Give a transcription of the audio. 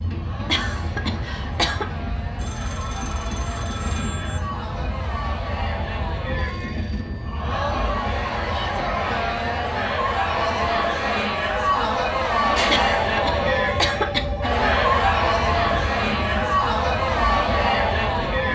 (no speech)